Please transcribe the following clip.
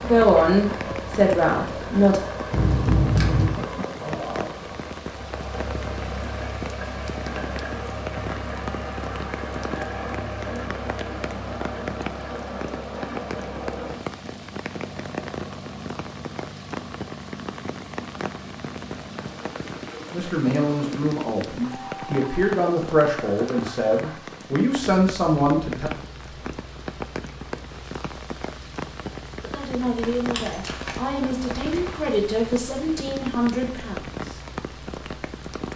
Go on, said Ralph, not... Mr. Malin's room opened. He appeared on the threshold and said, "Will you send someone to tell..." I don't know the other way. I am Mr. David Creditor for £1,700.